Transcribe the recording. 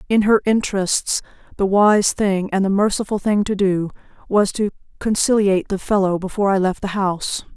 In her interests, the wise thing and the merciful thing to do was to conciliate the fellow before I left the house.